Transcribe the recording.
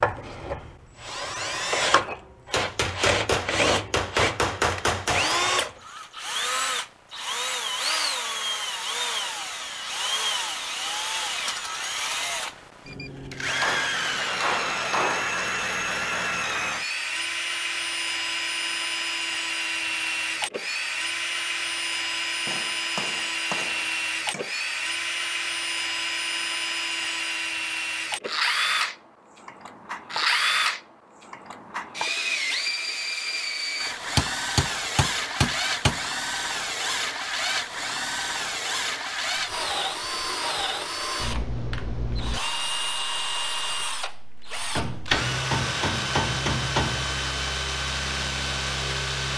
(no speech)